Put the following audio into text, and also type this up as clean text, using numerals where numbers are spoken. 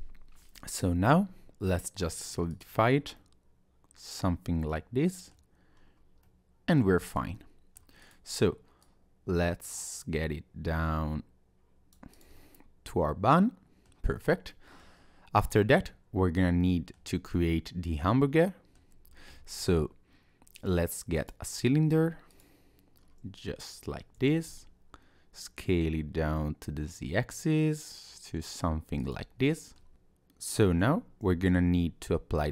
So now let's just solidify it, something like this, and we're fine. So let's get it down to our bun. Perfect. After that, we're gonna need to create the hamburger. So let's get a cylinder, just like this, scale it down to the z-axis to something like this. So now we're gonna need to apply